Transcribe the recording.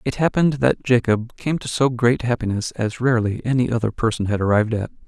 It happened that Jacob came to so great happiness as rarely any other person had arrived at.